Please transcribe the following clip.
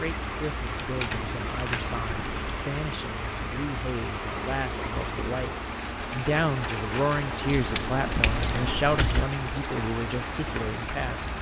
great cliff of buildings on either side, vanishing in its blue haze at last above the lights, and down to the roaring tiers of platforms and the shout of running people who were gesticulating past.